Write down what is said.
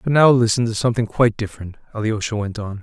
But now listen to something quite different, Alyosha went on.